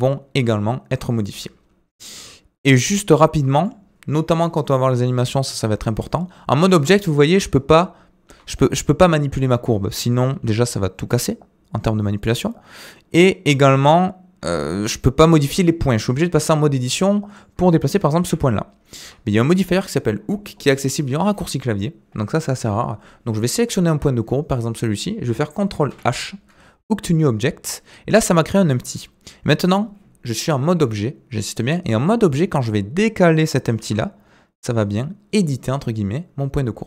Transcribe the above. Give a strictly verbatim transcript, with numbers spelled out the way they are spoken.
vont également être modifiés. Et juste rapidement, notamment quand on va voir les animations, ça, ça va être important. En mode object, vous voyez, je peux pas, je peux, je peux pas manipuler ma courbe. Sinon, déjà, ça va tout casser en termes de manipulation. Et également, euh, je peux pas modifier les points. Je suis obligé de passer en mode édition pour déplacer, par exemple, ce point-là. Mais il y a un modifier qui s'appelle hook qui est accessible via un raccourci clavier. Donc ça, c'est assez rare. Donc je vais sélectionner un point de courbe, par exemple celui-ci. Je vais faire contrôle H, hook to new object. Et là, ça m'a créé un empty. Maintenant, je suis en mode objet, j'insiste bien. Et en mode objet, quand je vais décaler cet empty-là, ça va bien éditer, entre guillemets, mon point de courbe.